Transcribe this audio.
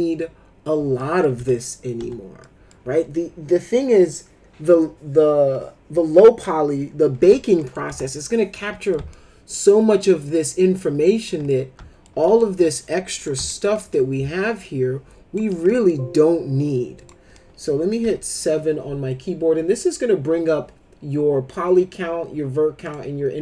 need a lot of this anymore, right? The thing is, the low poly, the baking process is going to capture so much of this information that all of this extra stuff that we have here, we really don't need. So let me hit 7 on my keyboard, and this is going to bring up your poly count, your vert count, and your